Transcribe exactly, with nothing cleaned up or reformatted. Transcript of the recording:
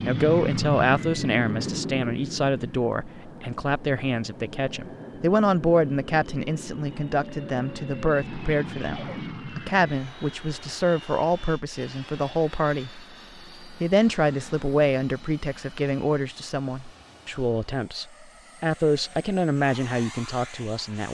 Now go and tell Athos and Aramis to stand on each side of the door and clap their hands if they catch him." They went on board, and the captain instantly conducted them to the berth prepared for them, a cabin which was to serve for all purposes and for the whole party. They then tried to slip away under pretext of giving orders to someone. Actual attempts. Athos, I cannot imagine how you can talk to us in that